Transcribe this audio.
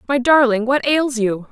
My darling, what ails you?